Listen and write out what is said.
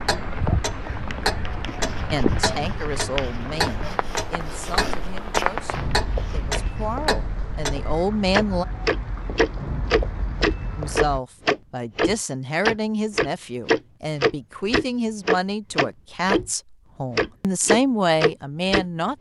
Cantankerous old man insulted him grossly. It was quarrel, and the old man left himself by disinheriting his nephew and bequeathing his money to a cat's home. In the same way, a man not